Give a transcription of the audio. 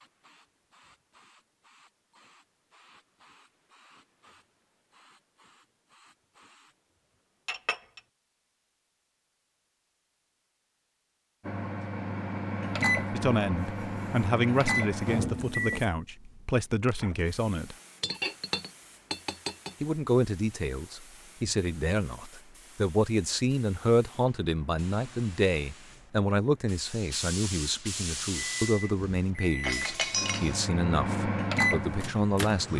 It on end, and having rested it against the foot of the couch, placed the dressing case on it. He wouldn't go into details. He said he dare not. That what he had seen and heard haunted him by night and day, and when I looked in his face, I knew he was speaking the truth. Looked over the remaining pages. He had seen enough, but the picture on the last leaf